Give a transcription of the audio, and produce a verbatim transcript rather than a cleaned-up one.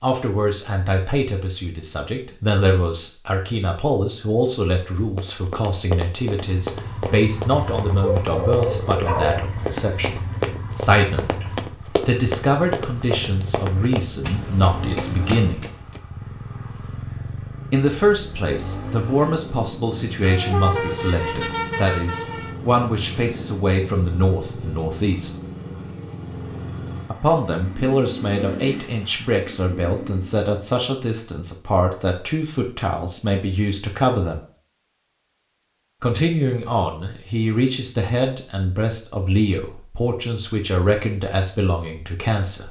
Afterwards, Antipater pursued this subject. Then there was Archinapolus, who also left rules for casting nativities based not on the moment of birth, but on that of conception. Side note: the discovered conditions of reason, not its beginning. In the first place, the warmest possible situation must be selected, that is, one which faces away from the north and northeast. Upon them, pillars made of eight inch bricks are built and set at such a distance apart that two-foot tiles may be used to cover them. Continuing on, he reaches the head and breast of Leo, portions which are reckoned as belonging to Cancer.